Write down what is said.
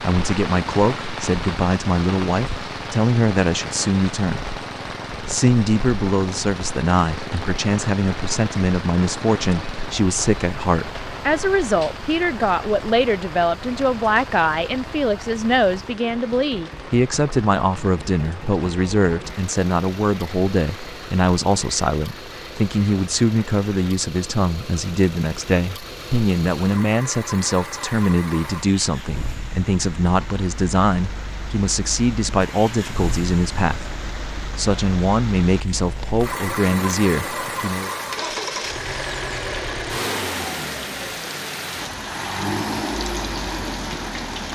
I went to get my cloak, said goodbye to my little wife, telling her that I should soon return. Seeing deeper below the surface than I, and perchance having a presentiment of my misfortune, she was sick at heart. As a result, Peter got what later developed into a black eye, and Felix's nose began to bleed. He accepted my offer of dinner, but was reserved and said not a word the whole day, and I was also silent, thinking he would soon recover the use of his tongue, as he did the next day. Opinion that when a man sets himself determinedly to do something, and thinks of naught but his design, he must succeed despite all difficulties in his path. Such an one may make himself Pope or Grand Vizier.